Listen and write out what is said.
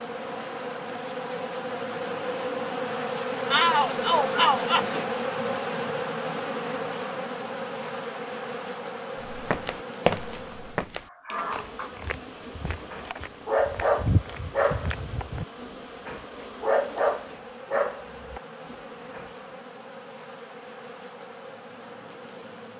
Ow! Ow! Ow! Ow!